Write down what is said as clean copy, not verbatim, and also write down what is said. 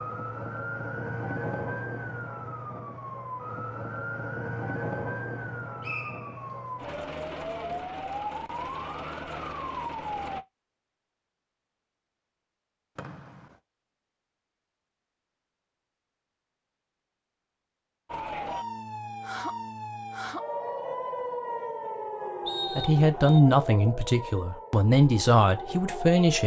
That he had done nothing in particular, and then decide he would furnish